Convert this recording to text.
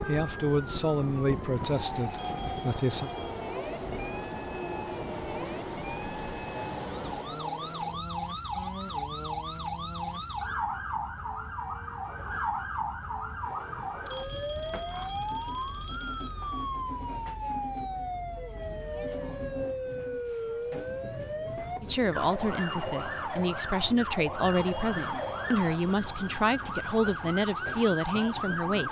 He afterwards solemnly protested that his nature of altered emphasis and the expression of traits already present. In her, you must contrive to get hold of the net of steel that hangs from her waist.